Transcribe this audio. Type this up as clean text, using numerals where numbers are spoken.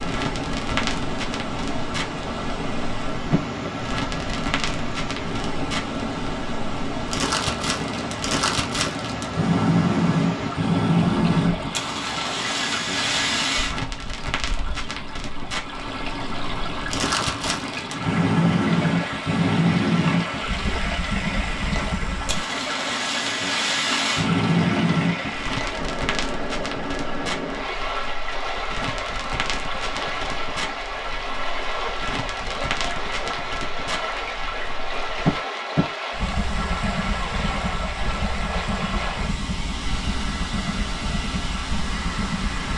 (no speech)